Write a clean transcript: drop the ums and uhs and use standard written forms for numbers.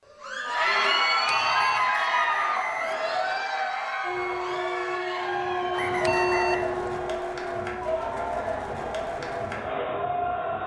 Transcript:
(no speech)